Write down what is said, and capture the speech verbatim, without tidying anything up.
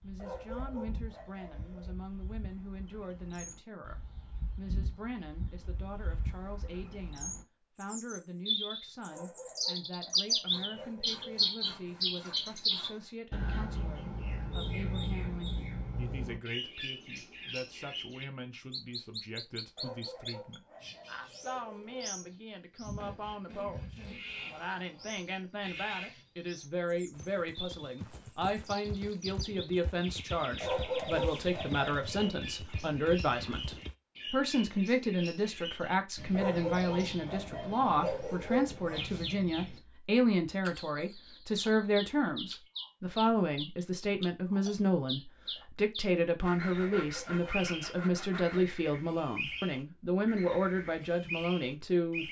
Missus John Winters Brannan was among the women who endured the Night of Terror. Missus Brannan is the daughter of Charles A. Dana, founder of the New York Sun and that great American patriot of liberty who was a trusted associate and counselor of Abraham Lincoln. It is a great pity that such women should be subjected to this treatment. I saw men begin to come up on the porch, but I didn't think anything about it. It is very, very puzzling. I find you guilty of the offense charged, but will take the matter of sentence under advisement. Persons convicted in the district for acts committed in violation of district law were transported to Virginia, alien territory, to serve their terms. The following is the statement of Missus Nolan, dictated upon her release in the presence of Mister Dudley Field Malone. Morning, the women were ordered by Judge Maloney to